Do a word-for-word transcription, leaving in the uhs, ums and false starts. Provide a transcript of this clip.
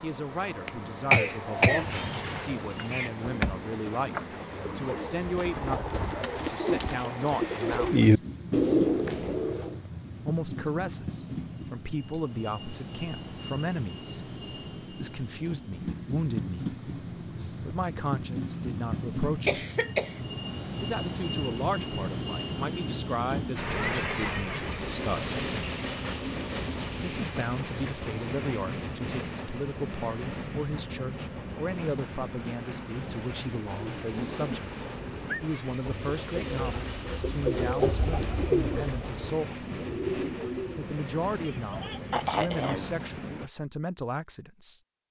He is a writer who desires above all things to see what men and women are really like, to extenuate nothing, to set down naught in mouth. Almost caresses from people of the opposite camp, from enemies. This confused me, wounded me, but my conscience did not reproach him. His attitude to a large part of life might be described as one of good-natured disgust. This is bound to be the fate of every artist who takes his political party, or his church, or any other propagandist group to which he belongs as his subject. He was one of the first great novelists to endow his women with independence of soul. With the majority of novelists, women are sexual or sentimental accidents.